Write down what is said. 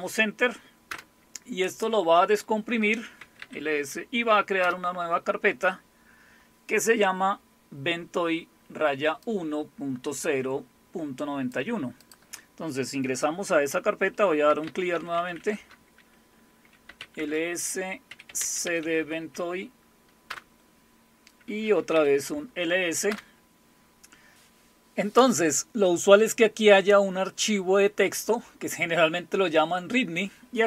Enter y esto lo va a descomprimir ls y va a crear una nueva carpeta que se llama ventoy-1.0.91. entonces ingresamos a esa carpeta, voy a dar un clear nuevamente, ls cd ventoy y otra vez un ls. Entonces, lo usual es que aquí haya un archivo de texto que generalmente lo llaman README y